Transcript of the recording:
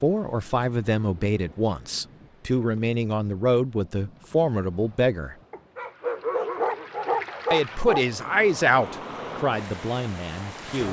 4 or 5 of them obeyed at once, 2 remaining on the road with the formidable beggar. "I had put his eyes out," cried the blind man, Hugh.